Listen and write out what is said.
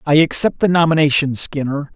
I accept the nomination, Skinner.